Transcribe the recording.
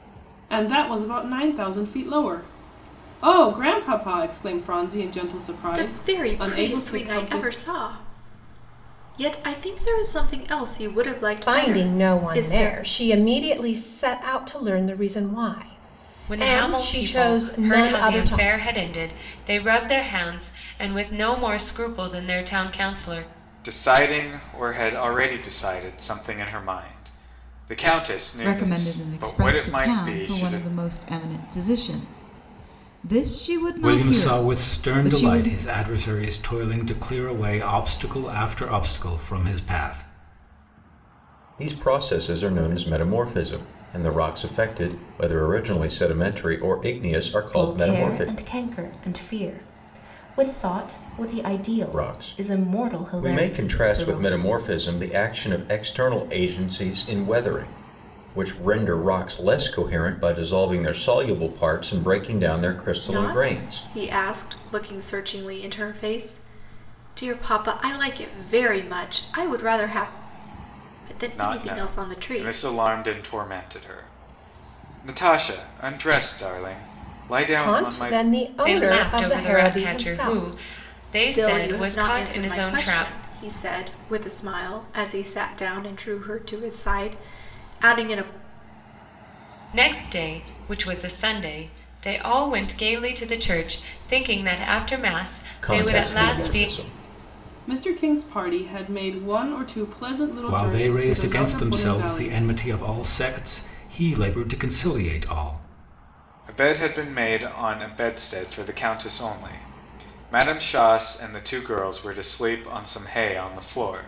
and that was about 9,000 feet lower. "Oh, Grandpapa!" exclaimed Phronsie in gentle surprise, "the very prettiest wing I ever saw. Yet I think there is something else you would have liked better." Finding no one there, she immediately set out to learn the reason why. When the Hamel people heard how the affair had ended, they rubbed their hands, and with no more scruple than their town councillor, deciding, or had already decided, something in her mind. The Countess knew this, but what it might be for one of the most eminent physicians. This she would not William saw with stern delight his adversaries toiling to clear away obstacle after obstacle from his path. These processes are known as metamorphism, and the rocks affected, whether originally sedimentary or igneous, are called metamorphic. And canker and fear. With thought, or the ideal, rocks is immortal hilarity. We may contrast with metamorphism the action of external agencies in weathering, which render rocks less coherent by dissolving their soluble parts and breaking down their crystalline grains. He asked, looking searchingly into her face. "Dear Papa, I like it very much. I would rather have it than anything else on the tree." And this alarmed and tormented her. "Natasha, undress, darling. Lie down on my..." Then the owner of the Harrowby himself, who, they said, was caught in his own trap, he said, with a smile, as he sat down and drew her to his side, adding in a... Next day, which was a Sunday, they all went gaily to the church, thinking that after Mass they would at last be... Mr. King's party had made 1 or 2 pleasant little journeys. While they raised against themselves the enmity of all sects, he labored to conciliate all. A bed had been made on a bedstead for the Countess only. Madame Schoss and the 2 girls were to sleep on some hay on the floor.